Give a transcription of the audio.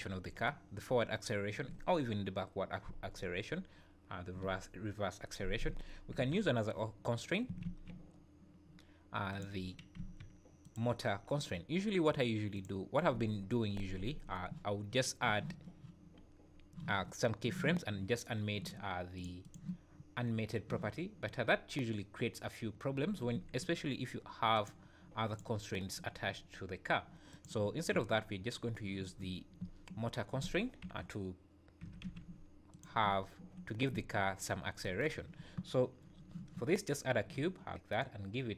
of the car, the forward acceleration, or even the backward acceleration, the reverse acceleration. We can use another constraint, the motor constraint. Usually what I've been doing usually, I would just add some keyframes and just animate the animated property, but that usually creates a few problems, especially if you have other constraints attached to the car. So instead of that, we're just going to use the motor constraint to give the car some acceleration. So for this, just add a cube like that and give it